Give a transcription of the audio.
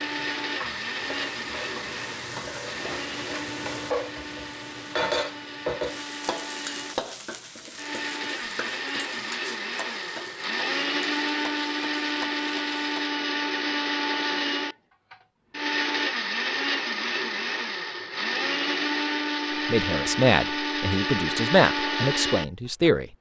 Made Harris mad, and he produced his map and explained his theory.